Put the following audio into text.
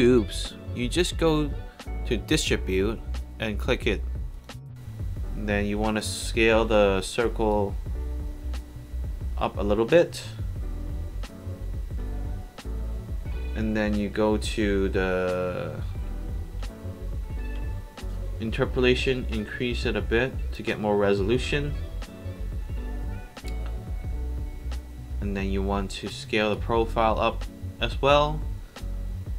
Oops, you just go to distribute and click it. And then you want to scale the circle up a little bit. And then you go to the interpolation, increase it a bit to get more resolution. And then you want to scale the profile up as well.